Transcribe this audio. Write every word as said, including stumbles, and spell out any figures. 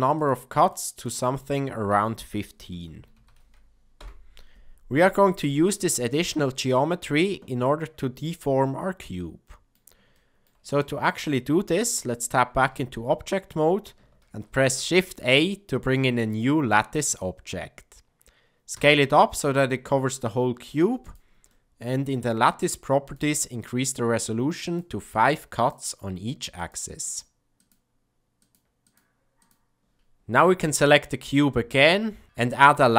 number of cuts to something around fifteen. We are going to use this additional geometry in order to deform our cube. So to actually do this, let's tap back into object mode and press Shift A to bring in a new lattice object. Scale it up so that it covers the whole cube, and in the lattice properties increase the resolution to five cuts on each axis. Now we can select the cube again and add a